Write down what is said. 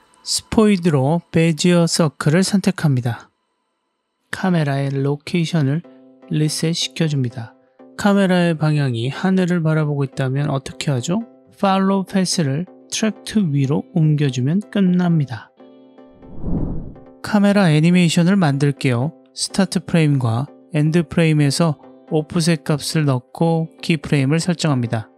스포이드로 베지어 서클을 선택합니다. 카메라의 로케이션을 리셋 시켜줍니다. 카메라의 방향이 하늘을 바라보고 있다면 어떻게 하죠? 팔로우 패스를 트랙 투 위로 옮겨주면 끝납니다. 카메라 애니메이션을 만들게요. 스타트 프레임과 엔드 프레임에서 오프셋 값을 넣고 키프레임을 설정합니다.